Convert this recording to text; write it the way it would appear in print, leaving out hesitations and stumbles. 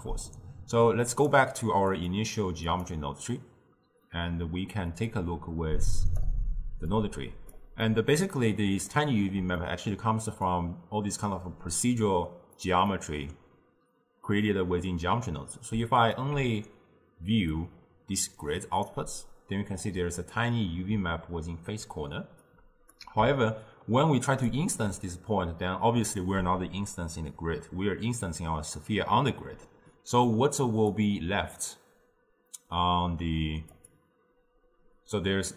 force. So let's go back to our initial geometry node tree, and we can take a look with the node tree. And basically, this tiny UV map actually comes from all these kind of procedural geometry created within geometry nodes. So if I only view these grid outputs, then you can see there's a tiny UV map within face corner. However, when we try to instance this point, then obviously we're not instancing the grid. We are instancing our sphere on the grid. So what will be left on the... So there's